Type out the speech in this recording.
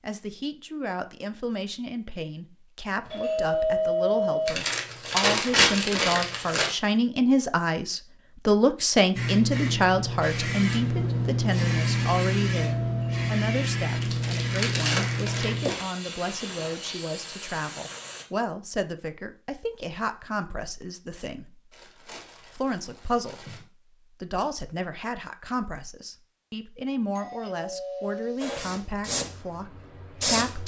As the heat drew out the inflammation and pain, Cap looked up at the little helper, all his simple dog heart shining in his eyes. The look sank into the child's heart and deepened the tenderness already there. Another step, and a great one, was taken on the blessed road she was to travel. "Well," said the vicar, "I think a hot compress is the thing." Florence looked puzzled. The dolls had never had hot compresses. Deep in a more or less orderly, compact flock, Cap